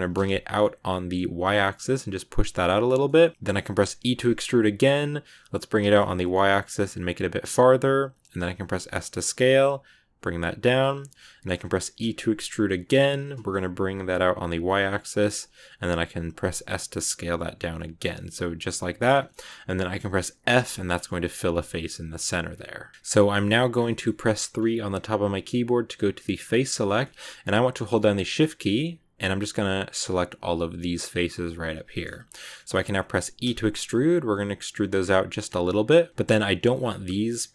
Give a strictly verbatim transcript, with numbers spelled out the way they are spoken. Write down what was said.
I'm gonna bring it out on the y-axis and just push that out a little bit. Then I can press E to extrude again. Let's bring it out on the y-axis and make it a bit farther. And then I can press S to scale, bring that down. And I can press E to extrude again. We're gonna bring that out on the y-axis. And then I can press S to scale that down again. So just like that. And then I can press F, and that's going to fill a face in the center there. So I'm now going to press three on the top of my keyboard to go to the face select. And I want to hold down the shift key. And I'm just gonna select all of these faces right up here. So I can now press E to extrude. We're gonna extrude those out just a little bit, but then I don't want these